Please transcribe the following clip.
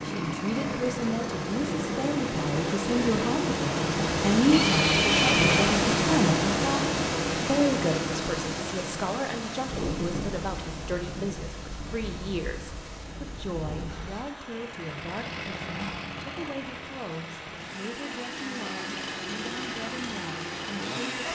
Treated personnel to use his phone power to send you a compliment. And meantime, very good of this person to see a scholar and a gentleman who has heard about his dirty business for 3 years. With joy, dragged her to a dark prison, took away her clothes, made her dress in red, and down bread and wine, and